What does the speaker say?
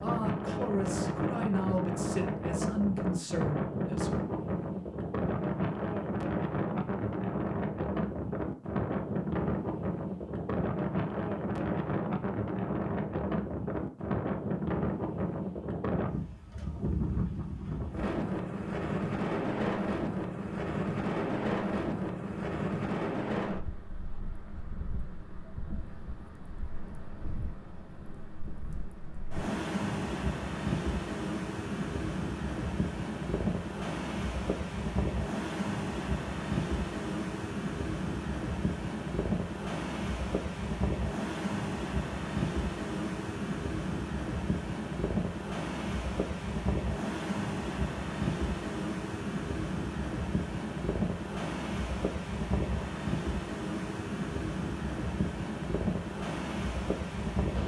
Chorus, could I now but sit as unconcerned as you?